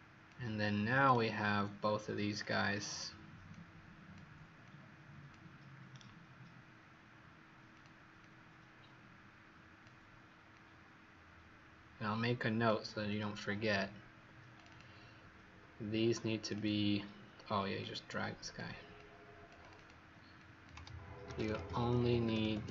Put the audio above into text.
And then now we have both of these guys. And I'll make a note so that you don't forget. These need to be, oh yeah, you just drag this guy. You only need